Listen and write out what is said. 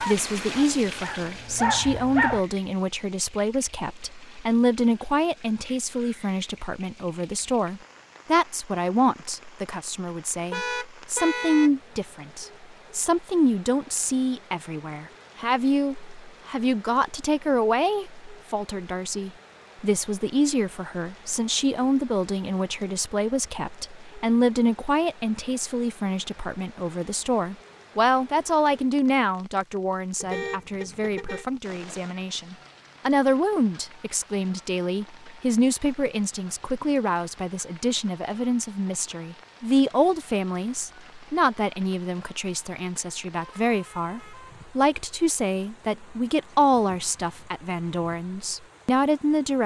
This was the easier for her, since she owned the building in which her display was kept and lived in a quiet and tastefully furnished apartment over the store. "That's what I want," the customer would say. "Something different. Something you don't see everywhere." Have you got to take her away?" faltered Darcy. This was the easier for her, since she owned the building in which her display was kept and lived in a quiet and tastefully furnished apartment over the store. "Well, that's all I can do now," Dr. Warren said after his very perfunctory examination. "Another wound!" exclaimed Daly, his newspaper instincts quickly aroused by this addition of evidence of mystery. The old families, not that any of them could trace their ancestry back very far, liked to say that we get all our stuff at Van Doren's. Nodded in the direction